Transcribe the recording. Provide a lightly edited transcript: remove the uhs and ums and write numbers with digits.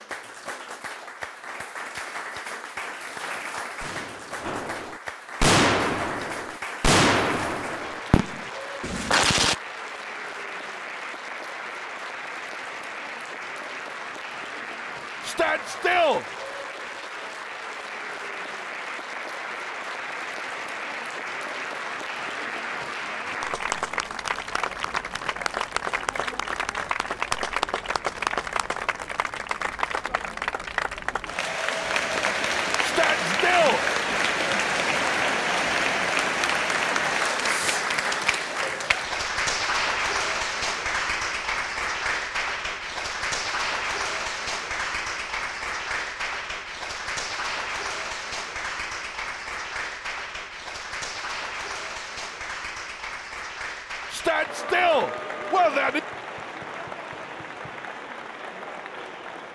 Stand still! Stand still! Well then...